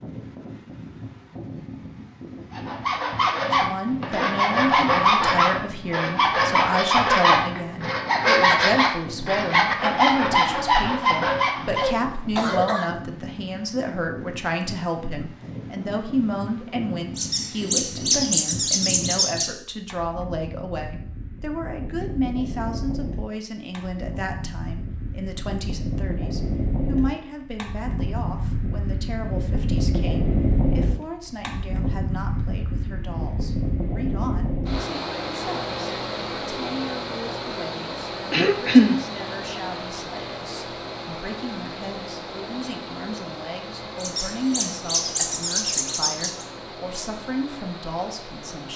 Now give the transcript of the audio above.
One that no one can ever tire of hearing, so I shall tell it again. It was dreadfully swollen, and every touch was painful, but Cap knew well enough that the hands that hurt were trying to help him, and though he moaned and winced, he licked the hands and made no effort to draw the leg away. There were a good many thousands of boys in England at that time, in the 20s and 30s, who might have been badly off when the terrible 50s came, if Florence Nightingale had not played with her dolls. Read on and see for yourselves. 10-year-olds the waves, Britain's never shall be slaves, breaking their heads, or losing arms and legs, or burning themselves at the nursery fire, or suffering from dolls' consumption.